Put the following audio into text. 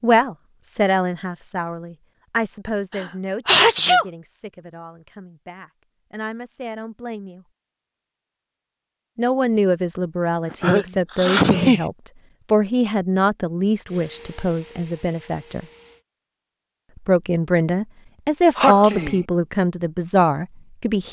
"Well," said Ellen half sourly, "I suppose there's no chance of you getting sick of it all and coming back. And I must say I don't blame you." No one knew of his liberality except those who had helped, for he had not the least wish to pose as a benefactor. Broke in Brenda, as if all the people who come to the bazaar could be